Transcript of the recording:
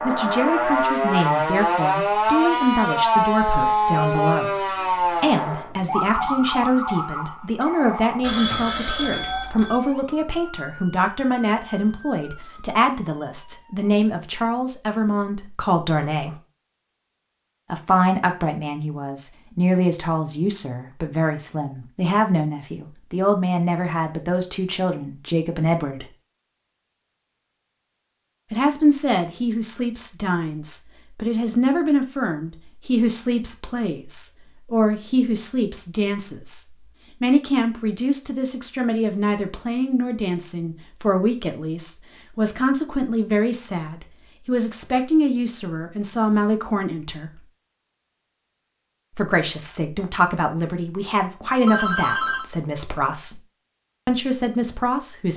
Mr. Jerry Cruncher's name, therefore, duly embellished the doorposts down below. And, as the afternoon shadows deepened, the owner of that name himself appeared, from overlooking a painter whom Dr. Manette had employed to add to the list the name of Charles Evrémonde, called Darnay. A fine, upright man he was, nearly as tall as you, sir, but very slim. They have no nephew. The old man never had but those 2 children, Jacob and Edward. It has been said, he who sleeps dines, but it has never been affirmed, he who sleeps plays, or he who sleeps dances. Manicamp, reduced to this extremity of neither playing nor dancing, for a week at least, was consequently very sad. He was expecting a usurer and saw Malicorne enter. "For gracious sake, don't talk about liberty. We have quite enough of that," said Miss Pross. "Cruncher," said Miss Pross, whose